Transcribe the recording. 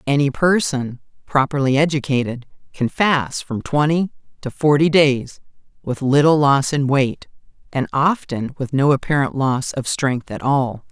Any person properly educated can fast from 20 to 40 days with little loss in weight and often with no apparent loss of strength at all.